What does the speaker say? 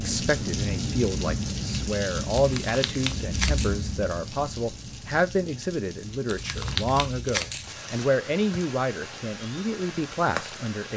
expected in a field like this, where all the attitudes and tempers that are possible have been exhibited in literature long ago, and where any new writer can immediately be classed under